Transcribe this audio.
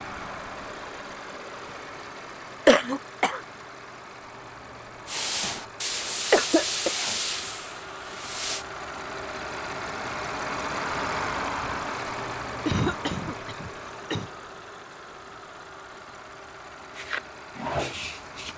(no speech)